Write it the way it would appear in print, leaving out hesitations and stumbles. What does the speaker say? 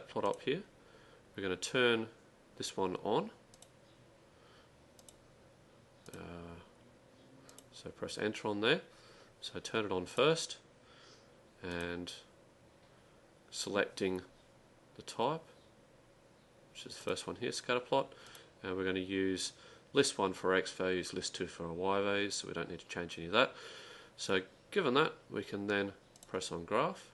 plot up here. We're going to turn this one on. So press enter on there. So turn it on first, and selecting the type, which is the first one here, scatter plot, and we're going to use list 1 for X values, list 2 for Y values, so we don't need to change any of that. So given that, we can then press on graph,